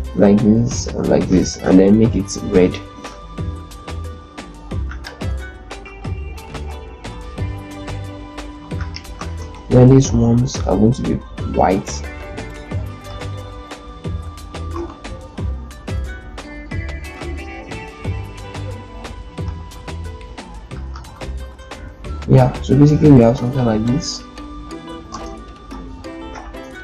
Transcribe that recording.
like this, and then make it red. Then these ones are going to be white. Yeah, so basically we have something like this.